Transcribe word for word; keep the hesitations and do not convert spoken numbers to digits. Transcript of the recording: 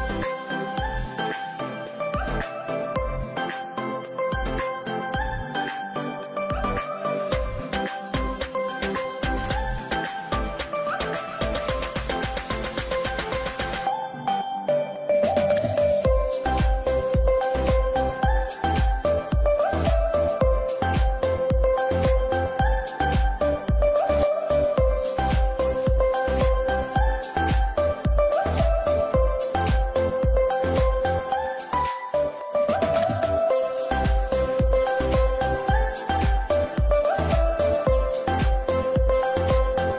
(no speech)